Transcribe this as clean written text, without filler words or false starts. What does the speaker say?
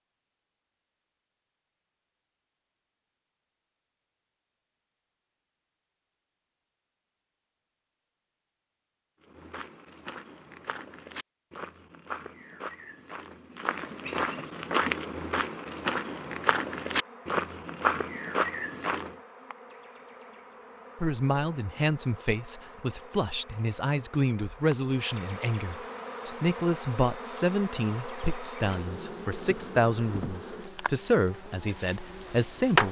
His mild and handsome face was flushed, and his eyes gleamed with resolution and anger. Nicholas bought 17 picked stallions for 6,000 rubles, to serve, as he said, as samples